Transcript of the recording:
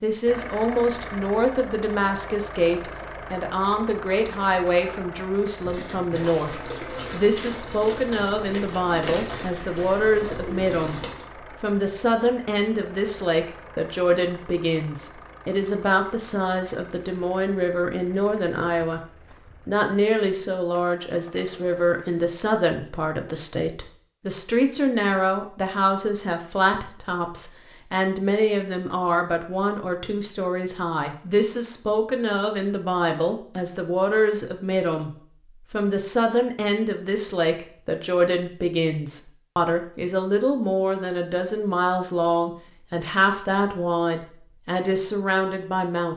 This is almost north of the Damascus Gate and on the great highway from Jerusalem from the north. This is spoken of in the Bible as the waters of Merom. From the southern end of this lake, the Jordan begins. It is about the size of the Des Moines River in northern Iowa, not nearly so large as this river in the southern part of the state. The streets are narrow, the houses have flat tops, and many of them are but 1 or 2 stories high. This is spoken of in the Bible as the waters of Merom. From the southern end of this lake, the Jordan begins. Water is a little more than 12 miles long and half that wide, and is surrounded by mountains.